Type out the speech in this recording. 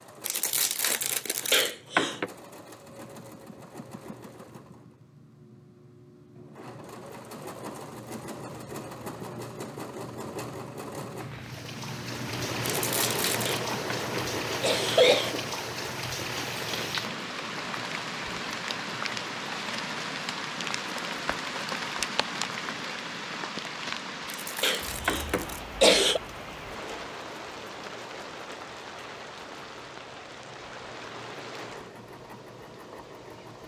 (no speech)